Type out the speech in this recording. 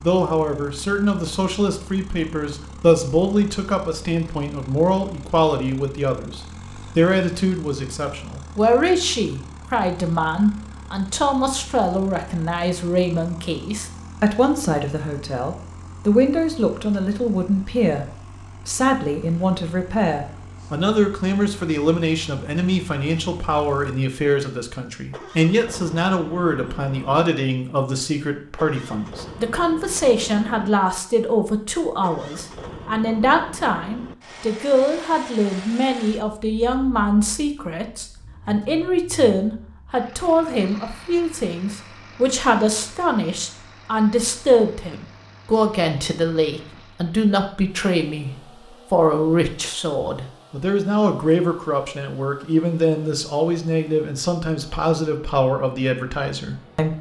Though, however, certain of the socialist free papers thus boldly took up a standpoint of moral equality with the others. Their attitude was exceptional. "Where is she?" cried the man, and Thomas Strello recognized Raymond Case. At one side of the hotel, the windows looked on a little wooden pier, sadly in want of repair. Another clamors for the elimination of enemy financial power in the affairs of this country, and yet says not a word upon the auditing of the secret party funds. The conversation had lasted over 2 hours, and in that time, the girl had learned many of the young man's secrets, and in return had told him a few things which had astonished and disturbed him. "Go again to the lake, and do not betray me for a rich sword." But there is now a graver corruption at work even than this always negative and sometimes positive power of the advertiser.